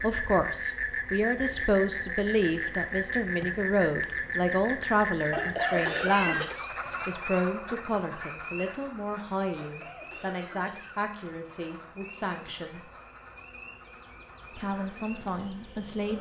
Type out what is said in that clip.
Of course, we are disposed to believe that Mr. Vinegar Road, like all travellers in strange lands, is prone to colour things a little more highly than exact accuracy would sanction. Callan sometime, a slave